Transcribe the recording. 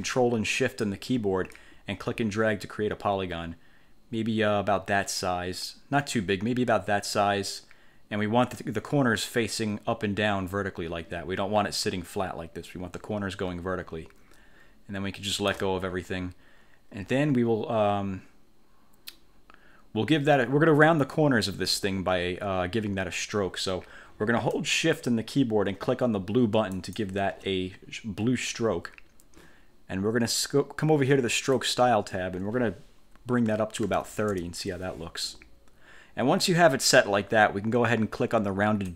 Control and Shift on the keyboard and click and drag to create a polygon. Maybe about that size, not too big, maybe about that size. And we want the corners facing up and down vertically like that. We don't want it sitting flat like this. We want the corners going vertically. And then we can just let go of everything. And then we will, we're going to round the corners of this thing by giving that a stroke. So we're going to hold Shift on the keyboard and click on the blue button to give that a blue stroke. And we're going to come over here to the Stroke Style tab, and we're going to bring that up to about 30 and see how that looks. And once you have it set like that, we can go ahead and click on the rounded